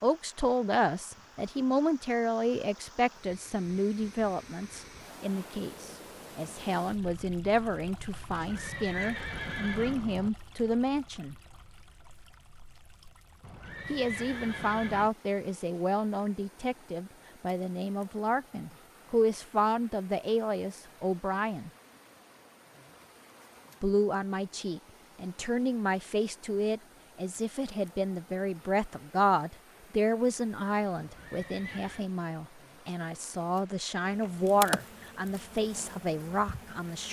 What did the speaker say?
Oakes told us that he momentarily expected some new developments in the case, as Helen was endeavoring to find Skinner and bring him to the mansion. He has even found out there is a well-known detective by the name of Larkin, who is fond of the alias O'Brien. Blew on my cheek, and turning my face to it as if it had been the very breath of God, there was an island within half a mile, and I saw the shine of water on the face of a rock on the shore.